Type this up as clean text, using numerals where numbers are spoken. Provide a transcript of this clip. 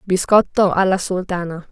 Biscotto alla sultana.